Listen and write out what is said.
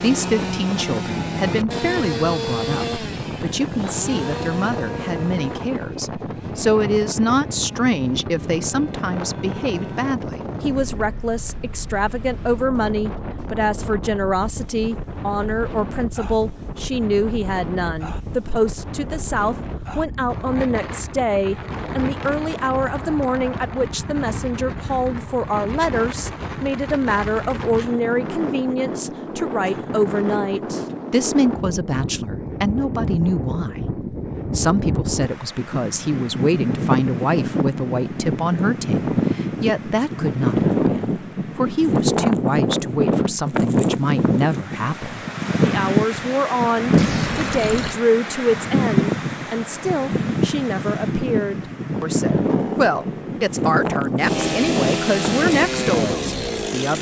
These 15 children had been fairly well brought up, but you can see that their mother had many cares, so it is not strange if they sometimes behaved badly. He was reckless, extravagant over money, but as for generosity, honor, or principle, she knew he had none. The post to the south went out on the next day, and the early hour of the morning at which the messenger called for our letters made it a matter of ordinary convenience to write overnight. This mink was a bachelor, and nobody knew why. Some people said it was because he was waiting to find a wife with a white tip on her tail, yet that could not have been, for he was too wise to wait for something which might never happen. The hours wore on, the day drew to its end, and still she never appeared. Or said, "Well, it's our turn next anyway, 'cause we're next doors." The